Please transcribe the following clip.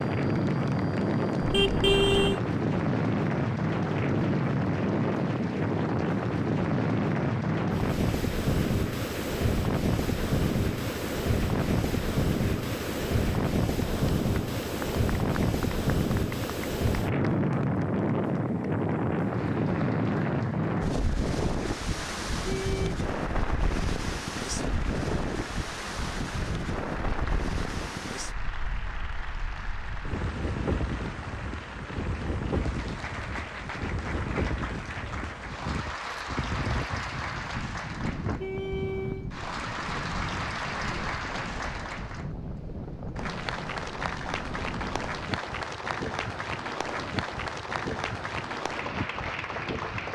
(no speech)